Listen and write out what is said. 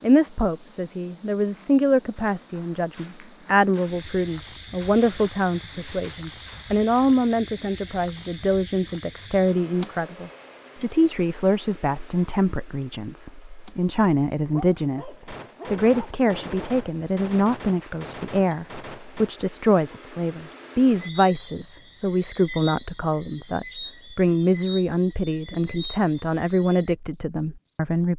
"In this Pope," says he, "there was a singular capacity in judgment, admirable prudence, a wonderful talent of persuasion, and in all momentous enterprises a diligence and dexterity incredible." The tea tree flourishes best in temperate regions. In China it is indigenous. The greatest care should be taken that it has not been exposed to the air, which destroys its flavor. These vices, for we scruple not to call them such, bring misery unpitied and contempt on every one addicted to them. Marvin